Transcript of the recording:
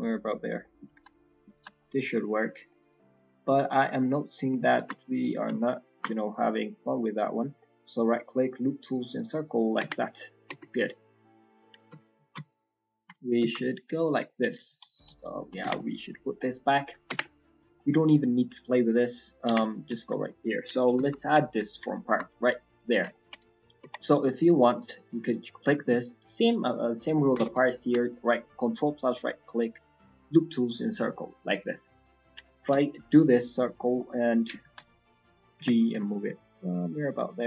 We're about there. This should work. But I am noticing that we are not, having fun with that one. So right click, loop tools, and circle like that. Good. We should go like this. Oh yeah, we should put this back. We don't even need to play with this. Just go right here. So let's add this form part right there. So if you want, you could click this. Same rule applies here. Right, Control plus right click, loop tools, and circle like this. If I do this circle and G and move it somewhere about there.